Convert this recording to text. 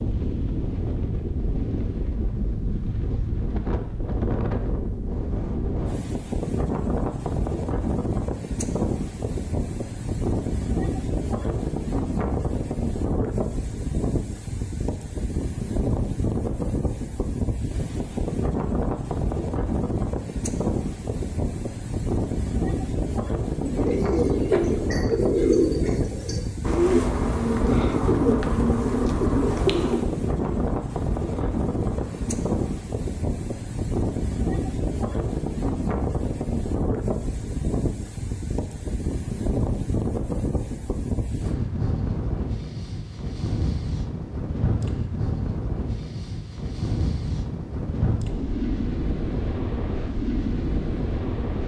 (no speech)